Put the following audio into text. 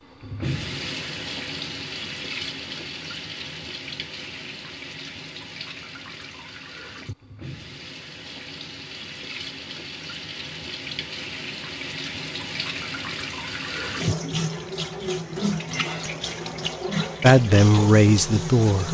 Bade them raise the door.